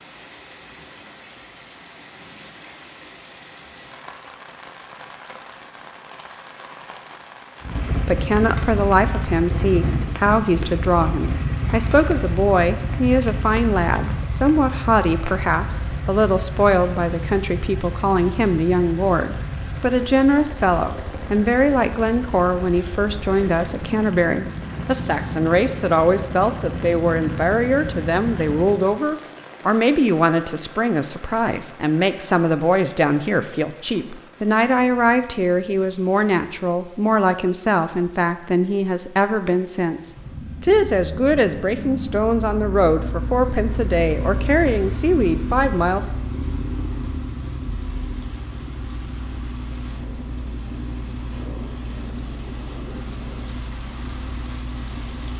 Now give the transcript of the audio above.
but cannot for the life of him see how he's to draw him. I spoke of the boy. He is a fine lad, somewhat haughty perhaps, a little spoiled by the country people calling him the young lord, but a generous fellow, and very like Glencore when he first joined us at Canterbury. A Saxon race that always felt that they were inferior to them they ruled over? Or maybe you wanted to spring a surprise and make some of the boys down here feel cheap. The night I arrived here, he was more natural, more like himself, in fact, than he has ever been since. 'Tis as good as breaking stones on the road for 4 a day, or carrying seaweed 5 miles.